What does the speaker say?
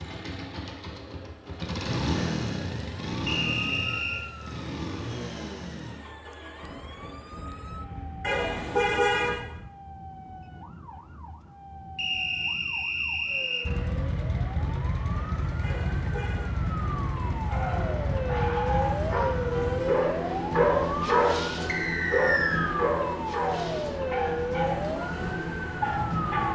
(no speech)